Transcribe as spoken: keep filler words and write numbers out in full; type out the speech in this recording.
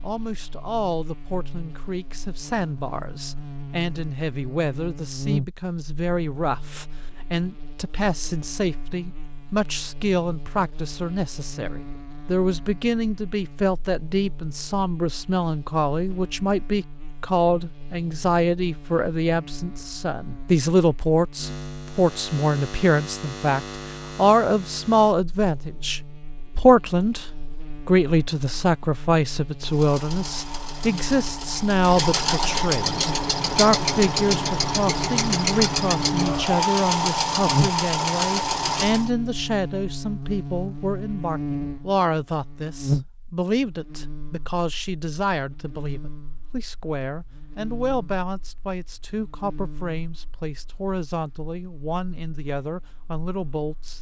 Almost all the Portland creeks have sandbars, and in heavy weather the sea becomes very rough, and to pass in safety much skill and practice are necessary. There was beginning to be felt that deep and sombrous melancholy which might be called anxiety for the absent sun. These little ports, ports more in appearance than fact, are of small advantage. Portland, greatly to the sacrifice of its wilderness, exists now but for trade. Dark figures were crossing and recrossing each other on this hovering gangway, and in the shadows some people were embarking. Laura thought this, believed it, because she desired to believe it. Square, and well balanced by its two copper frames placed horizontally one in the other on little bolts